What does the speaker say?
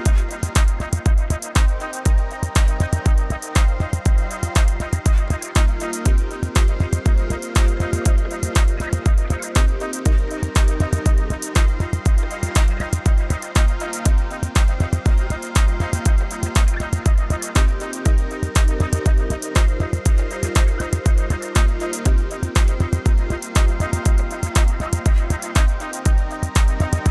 (no speech)